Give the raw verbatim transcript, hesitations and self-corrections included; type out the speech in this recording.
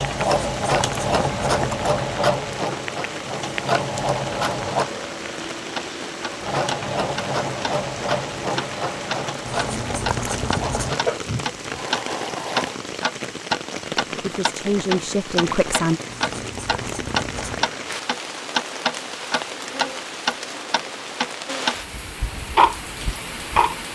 This changing, shifting quicksand.